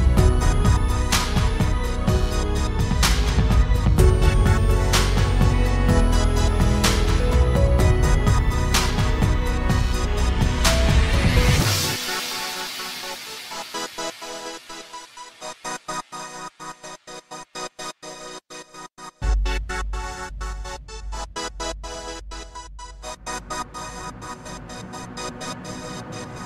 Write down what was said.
(no speech)